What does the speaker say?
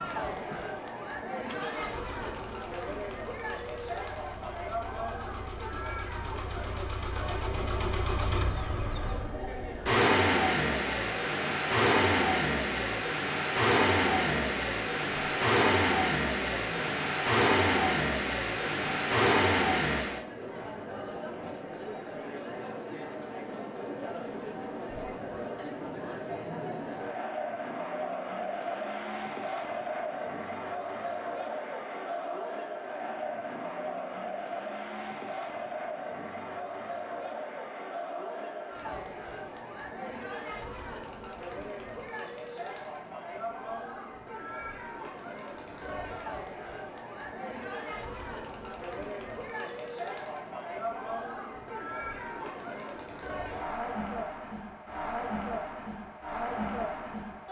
(no speech)